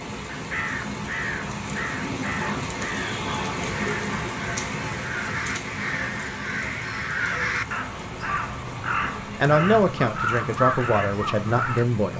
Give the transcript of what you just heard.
And on no account to drink a drop of water which had not been boiled.